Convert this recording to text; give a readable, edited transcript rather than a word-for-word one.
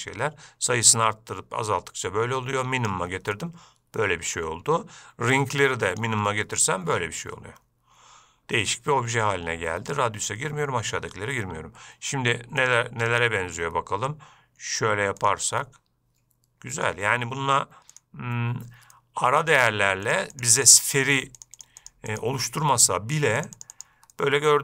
şeyler. Sayısını arttırıp azalttıkça böyle oluyor. Minimuma getirdim. Böyle bir şey oldu. Ringleri de minimuma getirsem böyle bir şey oluyor. Değişik bir obje haline geldi. Radyüse girmiyorum. Aşağıdakilere girmiyorum. Şimdi nelere benziyor bakalım. Şöyle yaparsak. Güzel. Yani bununla ara değerlerle bize sferi oluşturmasa bile böyle gördüğünüz